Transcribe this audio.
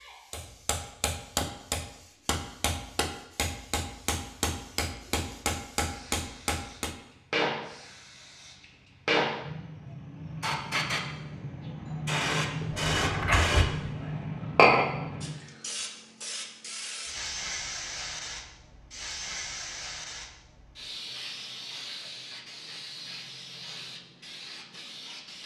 (no speech)